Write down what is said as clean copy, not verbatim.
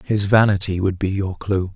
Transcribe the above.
His vanity would be your clue.